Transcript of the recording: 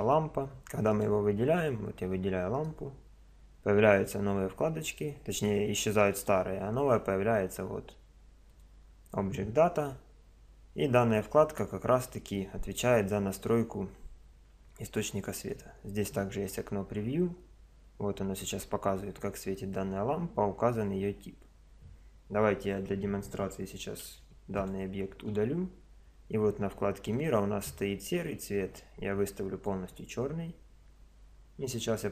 лампа. Когда мы его выделяем, вот я выделяю лампу, появляются новые вкладочки, точнее исчезают старые, а новая появляется вот Object Data. И данная вкладка как раз таки отвечает за настройку источника света. Здесь также есть окно Preview. Вот оно сейчас показывает, как светит данная лампа, указан ее тип. Давайте я для демонстрации сейчас данный объект удалю. И вот на вкладке мира у нас стоит серый цвет. Я выставлю полностью черный. И сейчас я